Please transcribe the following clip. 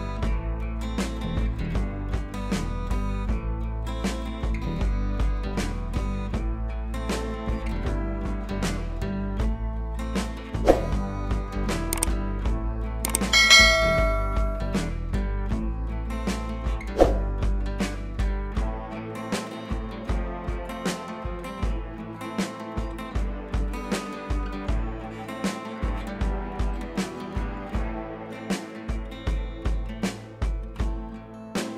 (no speech)